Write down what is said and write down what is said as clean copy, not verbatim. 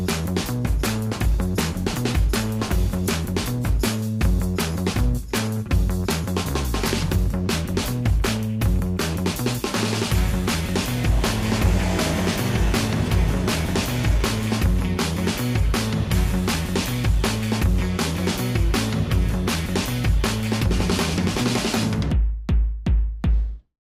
(no speech)